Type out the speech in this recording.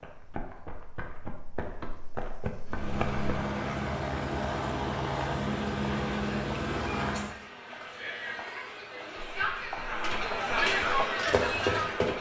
(no speech)